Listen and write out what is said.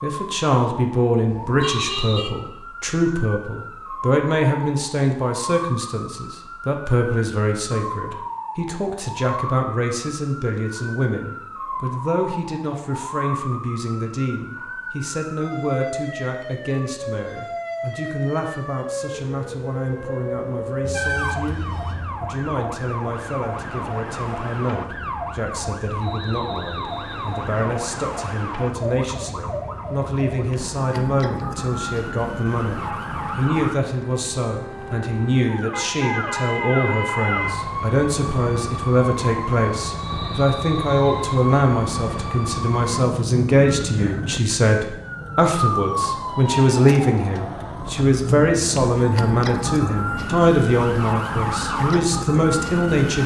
If a child be born in British purple, true purple, though it may have been stained by circumstances, that purple is very sacred. He talked to Jack about races and billiards and women, but though he did not refrain from abusing the Dean, he said no word to Jack against Mary. And you can laugh about such a matter while I am pouring out my very soul to you? Would you mind telling my fellow to give her a £10 note? Jack said that he would not mind, and the Baroness stuck to him pertinaciously, not leaving his side a moment until she had got the money. He knew that it was so, and he knew that she would tell all her friends. I don't suppose it will ever take place, but I think I ought to allow myself to consider myself as engaged to you, she said. Afterwards, when she was leaving him, she was very solemn in her manner to him, tired of the old Marquis, who is the most ill-natured